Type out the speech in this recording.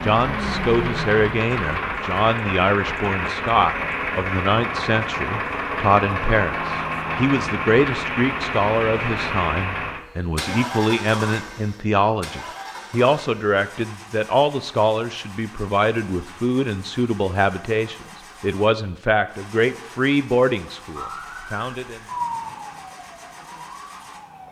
John Scotus Erigena, John the Irish-born Scot of the 9th century, taught in Paris. He was the greatest Greek scholar of his time and was equally eminent in theology. He also directed that all the scholars should be provided with food and suitable habitations. It was, in fact, a great free boarding school, founded in